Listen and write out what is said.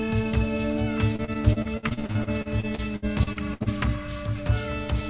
(no speech)